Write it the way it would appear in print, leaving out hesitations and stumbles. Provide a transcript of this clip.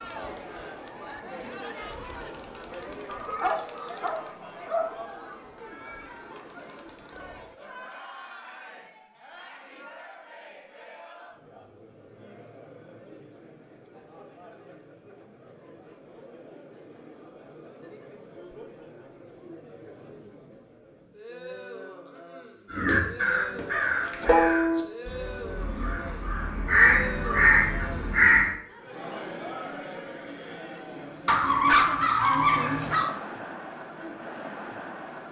Because it answers.